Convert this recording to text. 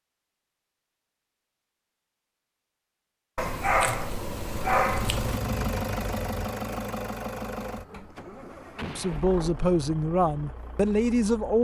Of bulls opposing the run. The ladies of all